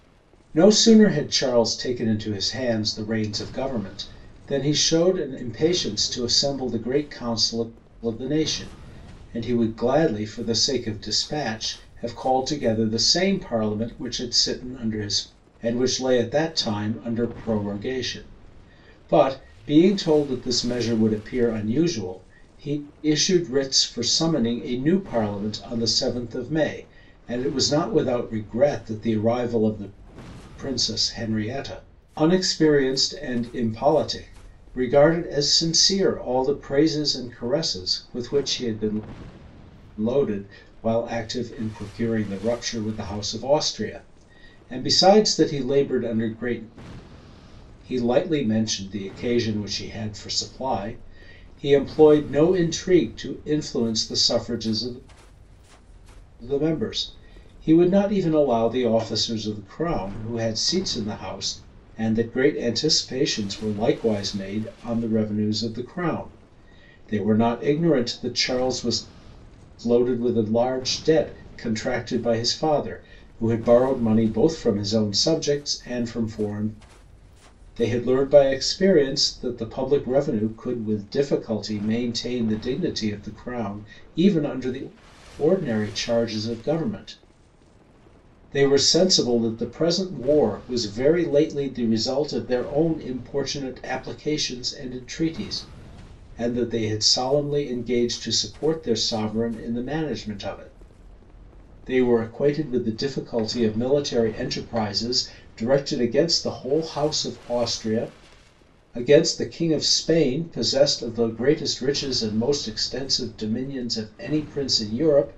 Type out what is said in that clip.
No sooner had Charles taken into his hands the reins of government, than he showed an impatience to assemble the great council of the nation; and he would gladly, for the sake of despatch, have called together the same parliament which had sitten under his, and which lay at that time under prorogation. But, being told that this measure would appear unusual, he issued writs for summoning a new parliament on the 7th of May; and it was not without regret that the arrival of the Princess Henrietta, unexperienced and impolitic, regarded as sincere all the praises and caresses with which he had been loaded while active in procuring the rupture with the house of Austria; and besides that he labored under great, he lightly mentioned the occasion which he had for supply. He employed no intrigue to influence the suffrages of the members. He would not even allow the officers of the crown, who had seats in the house, and that great anticipations were likewise made on the revenues of the crown. They were not ignorant that Charles was loaded with a large debt contracted by his father, who had borrowed money both from his own subjects and from foreign. They had learned by experience that the public revenue could with difficulty maintain the dignity of the crown, even under the ordinary charges of government. They were sensible that the present war was very lately the result of their own importunate applications and entreaties, and that they had solemnly engaged to support their sovereign in the management of it. They were acquainted with the difficulty of military enterprises directed against the whole house of Austria, against the king of Spain, possessed of the greatest riches and most extensive dominions of any prince in Europe,